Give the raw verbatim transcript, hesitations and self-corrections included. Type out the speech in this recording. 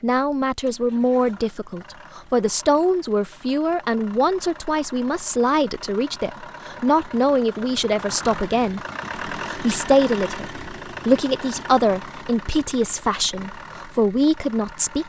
Now matters were more difficult, for the stones were fewer, and once or twice we must slide to reach them, not knowing if we should ever stop again. We stayed a little, looking at each other in piteous fashion, for we could not speak,